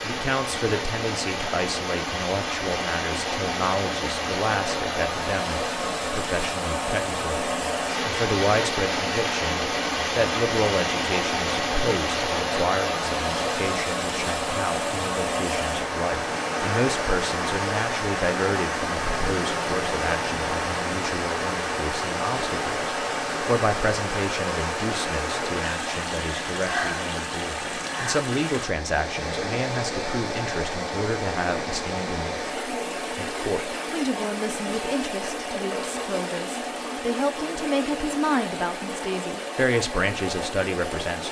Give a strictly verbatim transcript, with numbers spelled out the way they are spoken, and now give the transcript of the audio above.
He accounts for the tendency to isolate intellectual matters until knowledge is scholastic, academic, professional, technical, and for the widespread conviction that liberal education is opposed to the requirements of education which have now limited visions of life. And most persons are naturally diverted from a proposed course of action by unusual or unforeseen obstacles, or by presentation of inducements to an action that is directly linked. In some legal transactions, a man has to prove interest in order to have a standing in court. Winterbourne listened with interest to these disclosures. They helped him to make up his mind about Miss Daisy. Various branches of study represent